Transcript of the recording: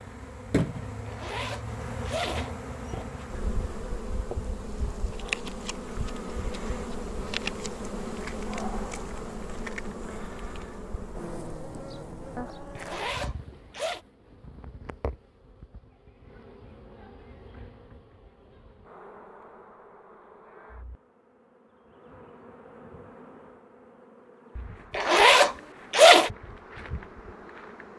(no speech)